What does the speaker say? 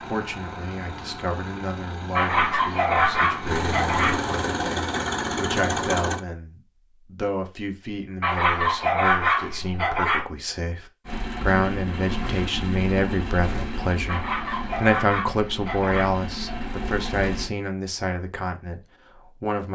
Fortunately, I discovered another larger tree well situated around the corner there, which I felled, and though a few feet in the middle was submerged, it seemed perfectly safe. Ground and vegetation made every breath a pleasure, and I found Calypso borealis, the first I had seen on this side of the continent, one of